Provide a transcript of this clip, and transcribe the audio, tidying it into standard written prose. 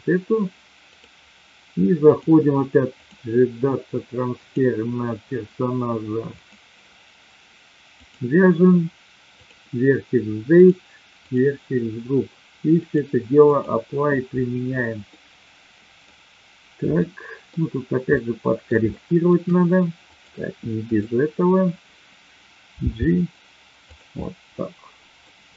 эту. И заходим опять редактор трансфер на персонажа. Вяжем vertex date, vertex group. И все это дело apply применяем. Так, ну тут опять же подкорректировать надо. Так, не без этого. G. Вот так.